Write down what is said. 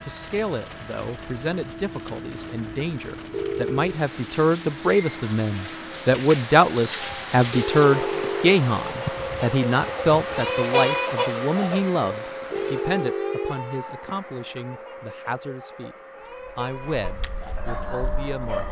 To scale it, though, presented difficulties and danger that might have deterred the bravest of men, that would doubtless have deterred Gahan, had he not felt that the life of the woman he loved depended upon his accomplishing the hazardous feat. I wed your Fulvia Marko.